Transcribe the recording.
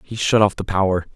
He shut off the power.